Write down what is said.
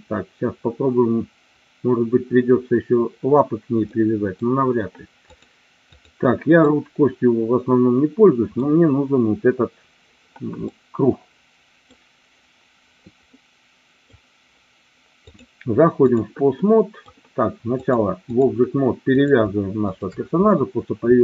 Так, сейчас попробуем. Может быть, придется еще лапы к ней привязать, но навряд ли. Так, я рут костью в основном не пользуюсь, но мне нужен вот этот круг. Заходим в POS мод. Так, сначала в Object мод перевязываем нашего персонажа, просто появился